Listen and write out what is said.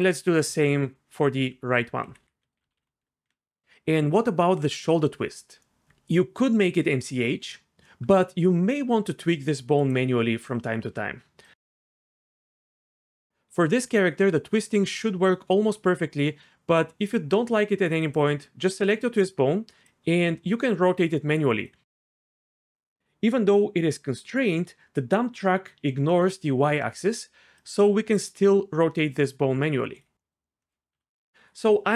Let's do the same for the right one. And what about the shoulder twist? You could make it MCH, but you may want to tweak this bone manually from time to time. For this character, the twisting should work almost perfectly, but if you don't like it at any point, just select your twist bone and you can rotate it manually. Even though it is constrained, the dump track ignores the Y-axis, so we can still rotate this bone manually. So